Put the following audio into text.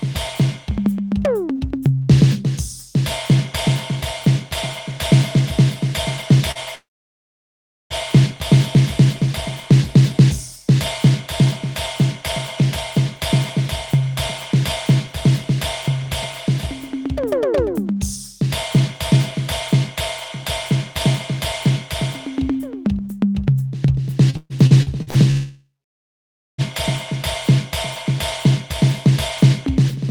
(no speech)